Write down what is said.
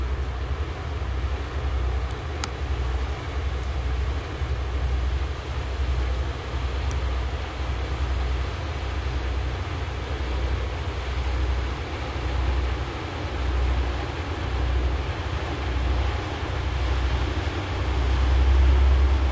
(no speech)